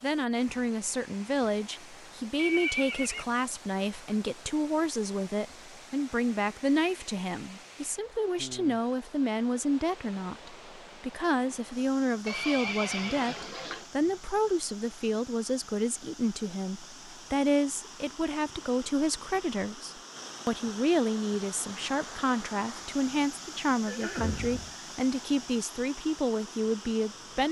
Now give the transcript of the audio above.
Then on entering a certain village, he bade me take his clasp knife and get 2 horses with it and bring back the knife to him. He simply wished to know if the man was in debt or not, because if the owner of the field was in debt, then the produce of the field was as good as eaten to him. That is, it would have to go to his creditors. What you really need is some sharp contrast to enhance the charm of your country, and to keep these 3 people with you would be a benefit.